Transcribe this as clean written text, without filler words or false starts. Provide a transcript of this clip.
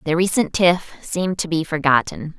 The recent tiff seemed to be forgotten.